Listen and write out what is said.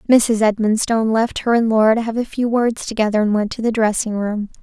Mrs. Edmondstone left her and Laura to have a few words together and went to the dressing room.